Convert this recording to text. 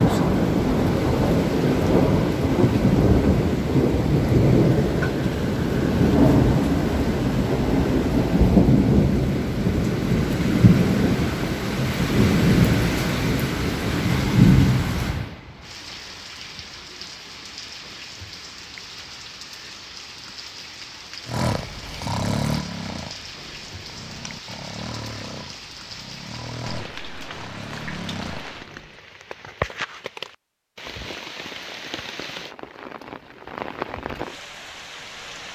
(no speech)